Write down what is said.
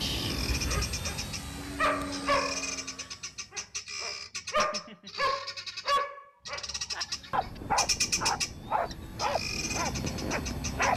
(no speech)